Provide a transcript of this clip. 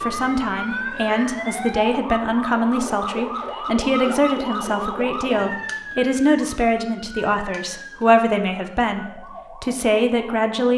for some time, and, as the day had been uncommonly sultry, and he had exerted himself a great deal, it is no disparagement to the authors, whoever they may have been, to say that gradually